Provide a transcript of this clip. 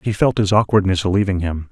He felt his awkwardness leaving him.